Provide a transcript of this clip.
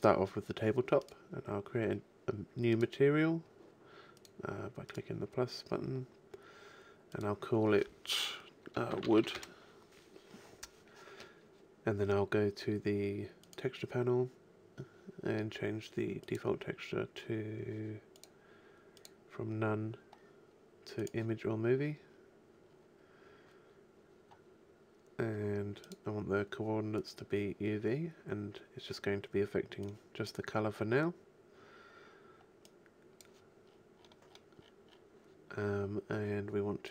start off with the tabletop, and I'll create a new material by clicking the plus button, and I'll call it wood, and then I'll go to the texture panel and change the default texture from none to image or movie, and I want the coordinates to be UV, and it's just going to be affecting just the colour for now. And we want